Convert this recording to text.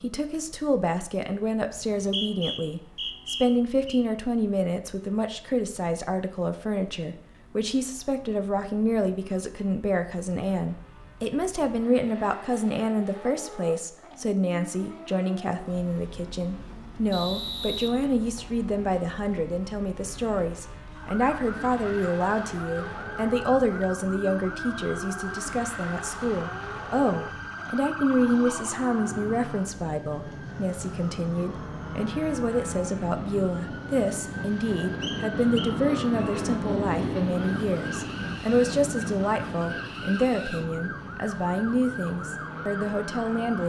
He took his tool basket and went upstairs obediently, spending 15 or 20 minutes with the much criticized article of furniture, which he suspected of rocking merely because it couldn't bear Cousin Anne. "It must have been written about Cousin Anne in the first place," said Nancy, joining Kathleen in the kitchen. "No, but Joanna used to read them by the 100 and tell me the stories, and I've heard Father read aloud to you, and the older girls and the younger teachers used to discuss them at school." "Oh, and I've been reading Mrs. Harmon's New Reference Bible," Nancy continued, "and here is what it says about Beulah. This, indeed, had been the diversion of their simple life for many years, and was just as delightful, in their opinion, as buying new things," heard the hotel landlady